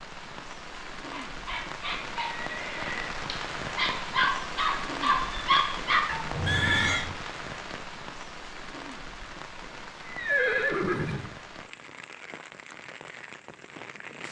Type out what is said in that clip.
(no speech)